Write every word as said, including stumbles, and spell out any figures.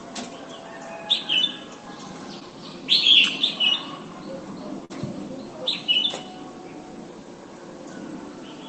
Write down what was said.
(no speech)